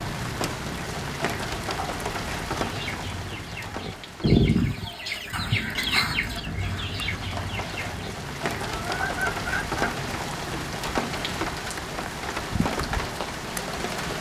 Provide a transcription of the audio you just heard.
(no speech)